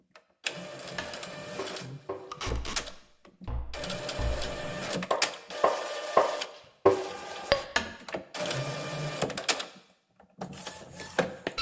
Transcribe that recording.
(no speech)